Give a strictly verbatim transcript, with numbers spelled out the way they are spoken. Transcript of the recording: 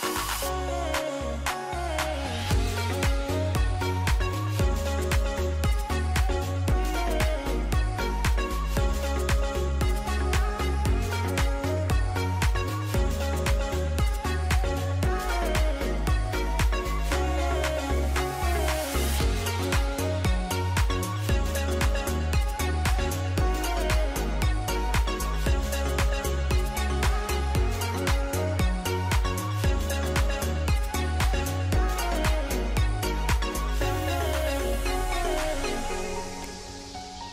(no speech)